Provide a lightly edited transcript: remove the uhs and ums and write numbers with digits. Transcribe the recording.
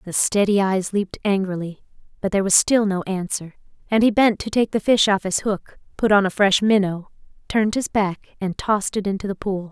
The steady eyes leaped angrily, but there was still no answer, and he bent to take the fish off his hook, put on a fresh minnow, turned his back, and tossed it into the pool.